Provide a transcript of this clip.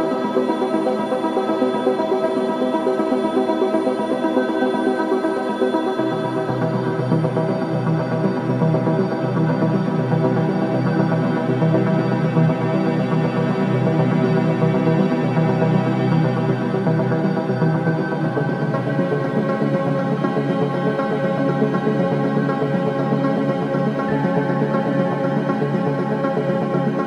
(no speech)